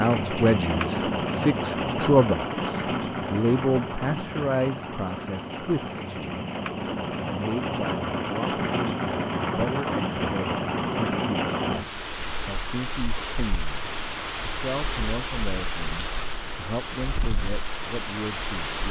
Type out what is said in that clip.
ounce wedges, 6 to a box. Labeled pasteurized processed Swiss cheese. Made by the Cooperative Butter Export Association, Helsinki, Finland. To sell to North Americans to help them forget what real cheese